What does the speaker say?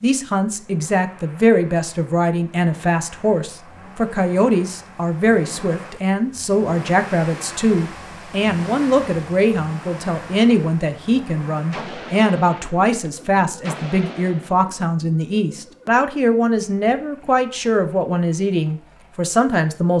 These hunts exact the very best of riding and a fast horse, for coyotes are very swift and so are jackrabbits too. And one look at a greyhound will tell anyone that he can run, and about twice as fast as the big-eared foxhounds in the east. But out here one is never quite sure of what one is eating, for sometimes the most